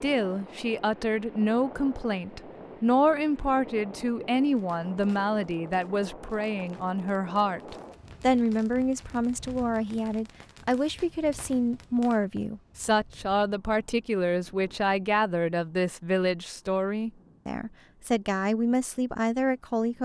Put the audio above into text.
Still she uttered no complaint, nor imparted to anyone the malady that was preying on her heart. Then, remembering his promise to Laura, he added, "I wish we could have seen more of you." "Such are the particulars which I gathered of this village story." "There," said Guy, "we must sleep either at Collycove